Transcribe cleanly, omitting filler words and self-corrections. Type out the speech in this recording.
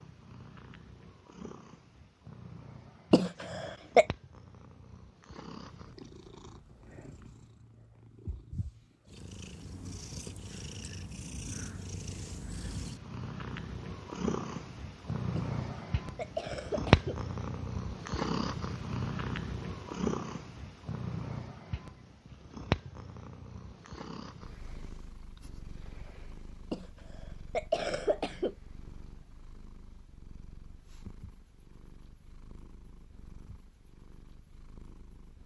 (no speech)